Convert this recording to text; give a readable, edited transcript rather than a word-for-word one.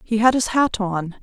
He had his hat on,